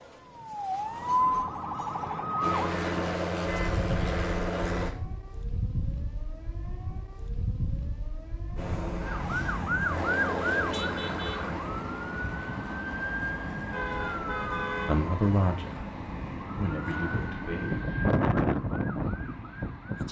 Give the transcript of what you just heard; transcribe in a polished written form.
Another lodging whenever you go to bed.